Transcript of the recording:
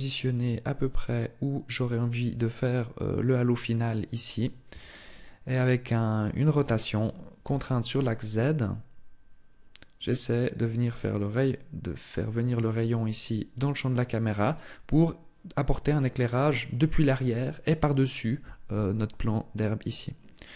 positionner à peu près où j'aurais envie de faire le halo final ici. Et avec une rotation contrainte sur l'axe Z, j'essaie de venir faire venir le rayon ici dans le champ de la caméra pour apporter un éclairage depuis l'arrière et par-dessus notre plan d'herbe ici.